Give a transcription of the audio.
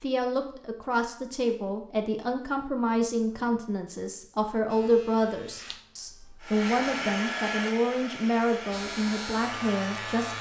Thea looked across the table at the uncompromising countenances of her older brothers. And one of them had an orange marigold in her black hair just